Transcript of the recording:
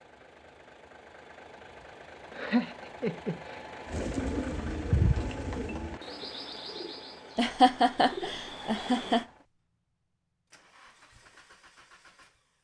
(no speech)